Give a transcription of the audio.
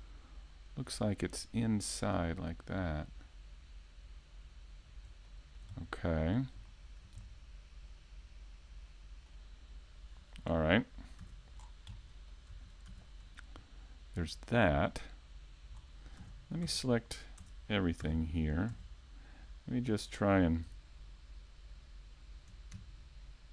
Looks like it's inside like that. Okay. All right. There's that. Let me select everything here. Let me just try and